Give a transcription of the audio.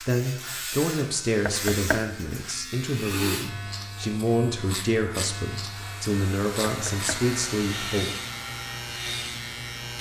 Then, going upstairs with her handmaids into her room, she mourned her dear husband till Minerva sent sweet sleep home.